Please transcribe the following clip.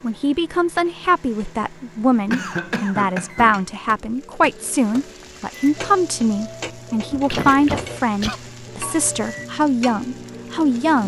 When he becomes unhappy with that woman, and that is bound to happen quite soon, let him come to me, and he will find a friend, a sister. How young